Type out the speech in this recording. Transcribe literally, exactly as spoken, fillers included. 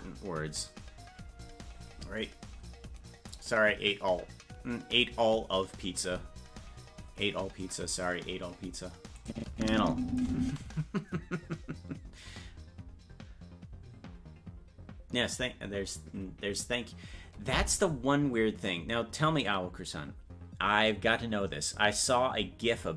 words. Right? Sorry, I ate all. Ate all of pizza. Ate all pizza. Sorry, ate all pizza. Panel. Yes, thank. There's, there's thank. That's the one weird thing. Now, tell me, Owl Croissant. I've got to know this. I saw a GIF of